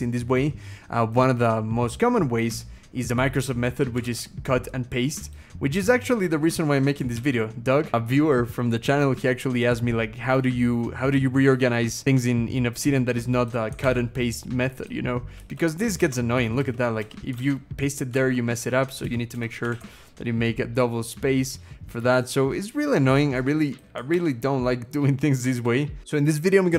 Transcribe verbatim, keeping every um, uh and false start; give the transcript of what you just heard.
in this way. Uh, one of the most common ways is the Microsoft method, which is cut and paste, which is actually the reason why I'm making this video. Doug, a viewer from the channel, he actually asked me like, how do you how do you reorganize things in in Obsidian that is not the cut and paste method, you know? Because this gets annoying. Look at that, like if you paste it there, you mess it up, so you need to make sure that you make a double space for that. So it's really annoying. I really I really don't like doing things this way. So in this video I'm gonna